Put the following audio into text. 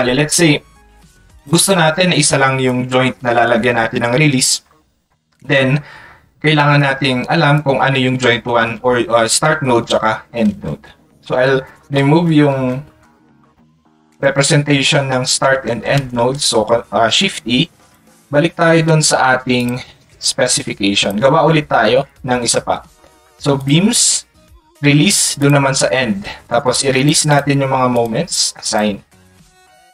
Let's say, gusto natin na isa lang yung joint na lalagyan natin ng release. Then, kailangan nating alam kung ano yung joint 1 or start node tsaka end node. So, I'll remove yung representation ng start and end nodes. So, Shift E. Balik tayo dun sa ating specification. Gawa ulit tayo ng isa pa. So, beams, release dun naman sa end. Tapos, i-release natin yung mga moments, assign.